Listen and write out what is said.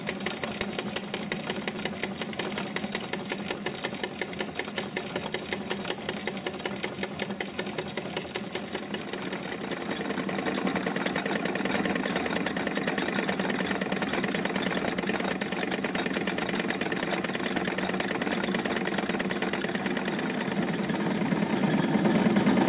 (no speech)